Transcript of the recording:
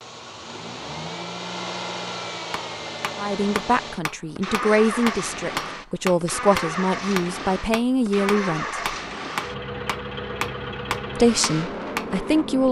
Dividing the backcountry into grazing districts, which all the squatters might use by paying a yearly rent. Station, I think you will